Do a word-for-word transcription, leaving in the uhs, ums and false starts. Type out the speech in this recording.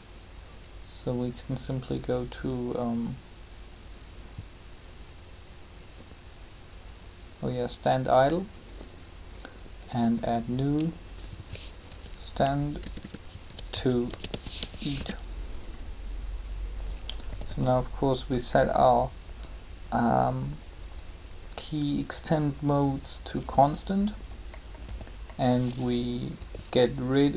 So we can simply go to um, oh yeah, stand idle, and add new stand to eat. So now of course we set our um, key extend modes to constant, and we get rid